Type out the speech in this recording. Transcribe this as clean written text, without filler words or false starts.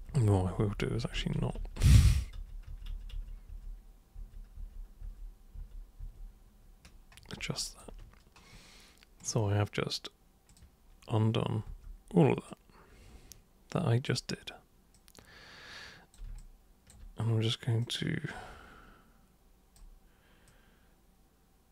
What I will do is actually not. Adjust that. So I have just undone all of that I just did. And I'm just going to